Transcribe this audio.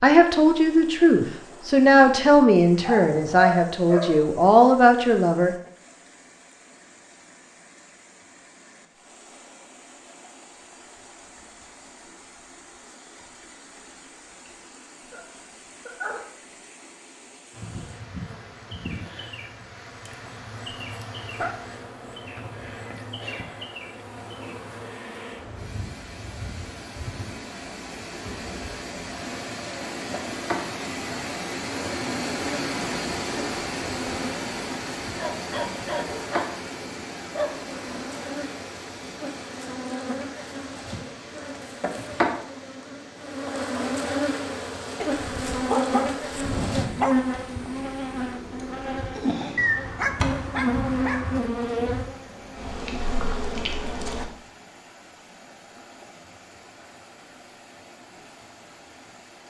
I have told you the truth, so now tell me in turn, as I have told you, all about your lover.